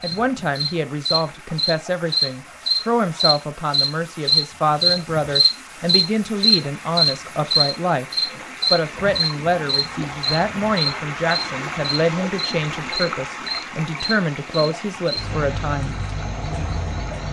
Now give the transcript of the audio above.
At one time he had resolved to confess everything, throw himself upon the mercy of his father and brother, and begin to lead an honest, upright life. But a threatening letter received that morning from Jackson had led him to change his purpose, and determined to close his lips for a time.